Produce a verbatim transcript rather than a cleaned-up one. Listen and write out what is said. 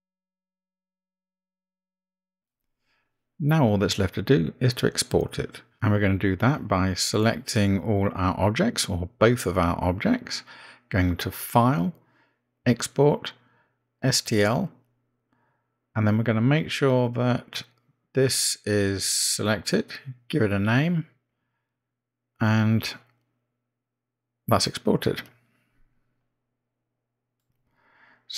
Now all that's left to do is to export it. And we're going to do that by selecting all our objects, or both of our objects, going to File, Export, S T L, and then we're going to make sure that this is selected, give it a name, and that's exported.